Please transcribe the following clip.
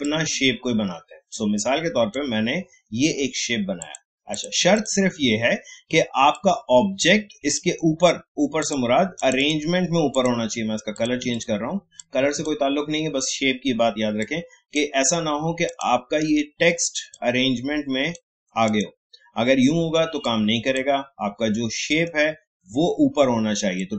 अपना शेप कोई बनाते हैं। सो मिसाल के तौर पे मैंने ये एक शेप बनाया। अच्छा, शर्त सिर्फ ये है कि आपका ऑब्जेक्ट इसके ऊपर से मुराद अरेंजमेंट में ऊपर होना चाहिए। मैं इसका कलर चेंज कर रहा हूं, कलर से कोई ताल्लुक नहीं है, बस शेप की बात याद रखें कि ऐसा ना हो कि आपका ये टेक्स्ट अरेंजमेंट में आगे हो। अगर यूं होगा तो काम नहीं करेगा, आपका जो शेप है वो ऊपर होना चाहिए। तो